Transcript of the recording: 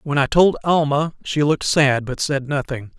When I told Alma, she looked sad but said nothing.